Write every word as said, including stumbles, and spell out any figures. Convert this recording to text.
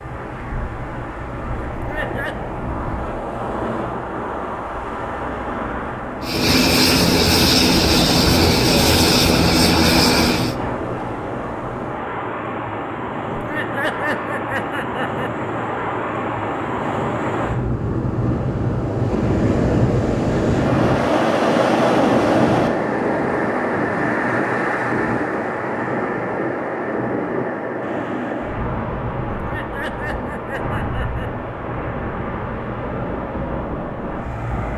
(no speech)